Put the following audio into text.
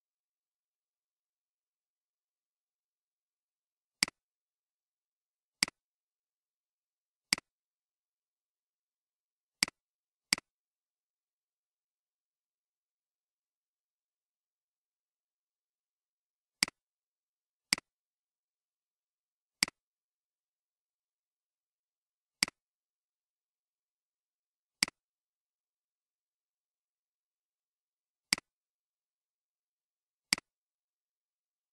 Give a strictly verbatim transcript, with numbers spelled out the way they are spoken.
(no speech)